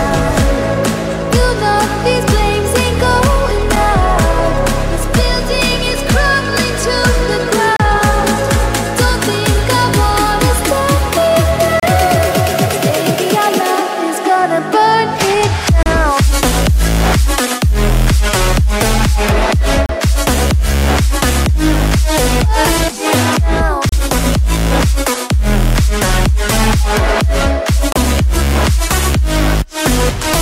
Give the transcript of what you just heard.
(no speech)